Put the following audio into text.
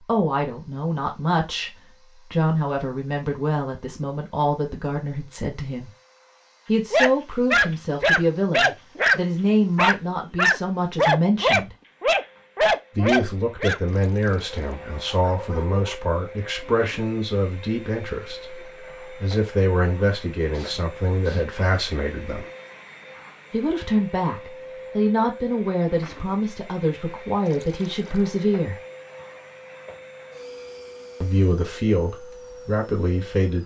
"Oh, I don't know; not much." John, however, remembered well at this moment all that the gardener had said to him. He had so proved himself to be a villain that his name might not be so much as mentioned. The youth looked at the men nearest him, and saw for the most part expressions of deep interest, as if they were investigating something that had fascinated them. He would have turned back had he not been aware that his promise to others required that he should persevere. The view of the field rapidly faded